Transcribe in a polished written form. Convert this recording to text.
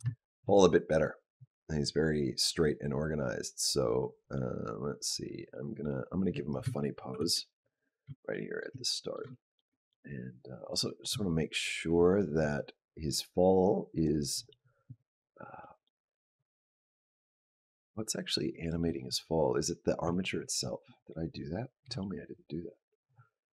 all a bit better. He's very straight and organized. So let's see. I'm gonna give him a funny pose right here at the start, and also just want to make sure that his fall is what's actually animating his fall? Is it the armature itself? Did I do that? Tell me I didn't do that.